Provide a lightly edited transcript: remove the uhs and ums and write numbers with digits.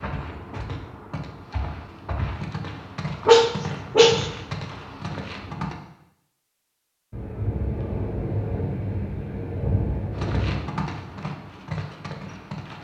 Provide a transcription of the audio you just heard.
(no speech)